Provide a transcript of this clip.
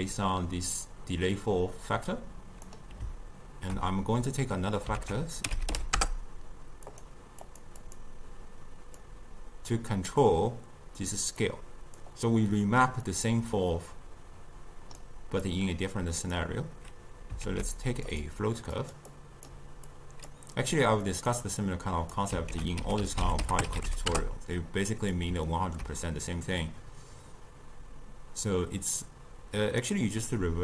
based on this delayful factor, and I'm going to take another factor to control this scale. So we remap the same for, but in a different scenario. So let's take a float curve. Actually, I will discuss the similar kind of concept in all this kind of particle tutorial. They basically mean 100% the same thing. So it's actually you just reverse